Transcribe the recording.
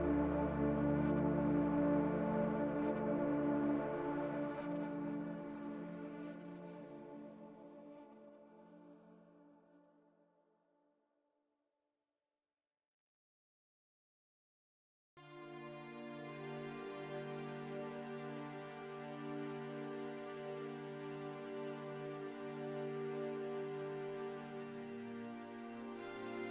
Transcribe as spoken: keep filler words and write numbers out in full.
(no speech)